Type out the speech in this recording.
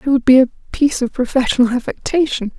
It would be a piece of professional affectation.